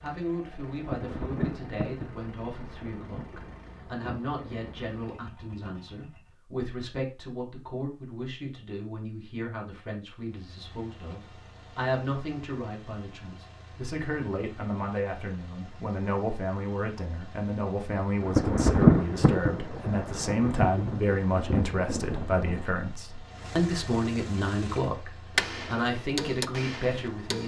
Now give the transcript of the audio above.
Having rode fully by the Philippi today that went off at 3 o'clock, and have not yet General Acton's answer, with respect to what the court would wish you to do when you hear how the French fleet is disposed of, I have nothing to write by the trans. This occurred late on the Monday afternoon, when the noble family were at dinner, and the noble family was considerably disturbed, and at the same time very much interested by the occurrence. And this morning at 9 o'clock, and I think it agreed better with me